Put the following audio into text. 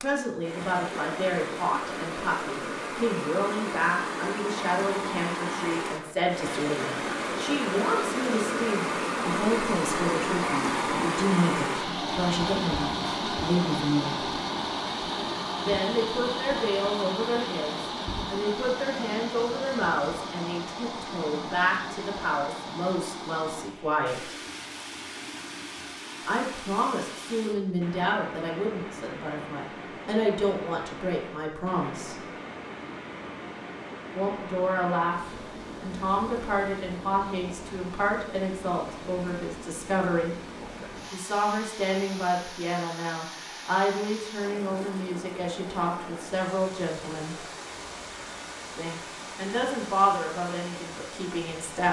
Presently the butterfly, very hot and puffy, came whirling back under the shadow of the camphor tree and said to Celine, "She wants me to stay." "A very place where the tree comes. We do need it, but I should get my back. Leave me for me." Then they put their veils over their heads, and they put their hands over their mouths, and they tiptoed back to the palace, most quiet. "I promised Suleiman bin Dawud that I wouldn't," said the butterfly, "and I don't want to break my promise." Dora laughed, and Tom departed in hot haste to impart and exult over his discovery. He saw her standing by the piano now, idly turning over music as she talked with several gentlemen, and doesn't bother about anything but keeping in step.